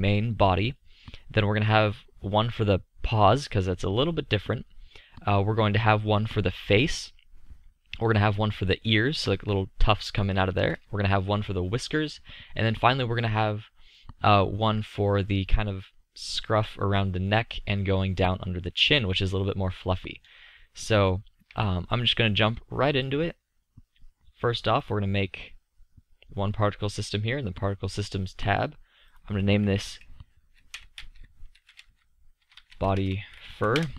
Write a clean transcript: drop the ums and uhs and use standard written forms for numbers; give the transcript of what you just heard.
main body. Then we're going to have one for the paws, because that's a little bit different. We're going to have one for the face. We're going to have one for the ears, so like little tufts coming out of there. We're going to have one for the whiskers. And then finally we're going to have one for the kind of scruff around the neck and going down under the chin, which is a little bit more fluffy. So I'm just going to jump right into it. First off, we're going to make one particle system here in the particle systems tab. I'm going to name this body fur.